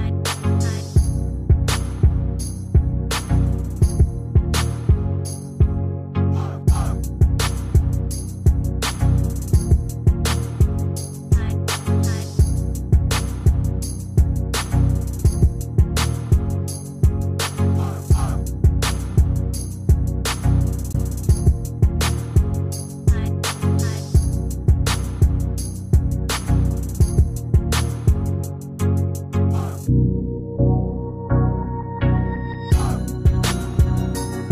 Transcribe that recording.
(no speech)